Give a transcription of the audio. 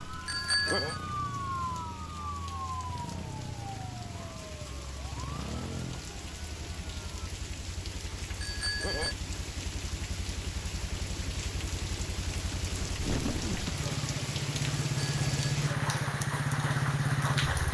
(no speech)